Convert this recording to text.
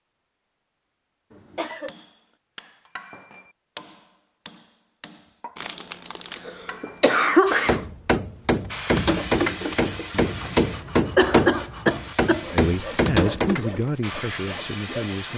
It's called regarding pressure of simultaneous